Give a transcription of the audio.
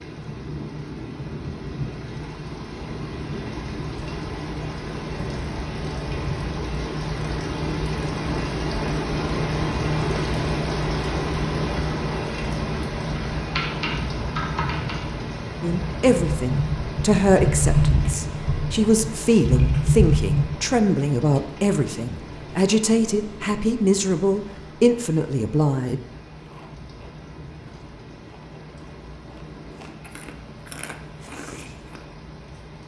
Everything to her acceptance. She was feeling, thinking, trembling about everything. Agitated, happy, miserable, infinitely obliged.